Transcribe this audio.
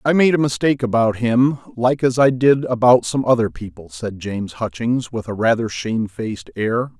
I made a mistake about him, like as I did about some other people, said James Hutchings with a rather shamefaced air.